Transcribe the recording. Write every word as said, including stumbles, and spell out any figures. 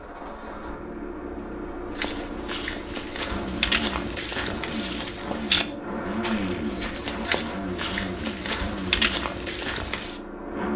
(no speech)